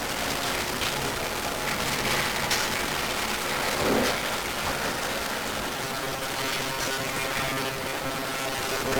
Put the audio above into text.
(no speech)